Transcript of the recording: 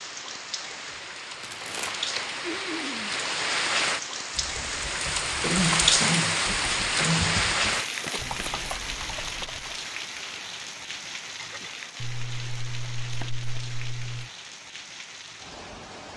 (no speech)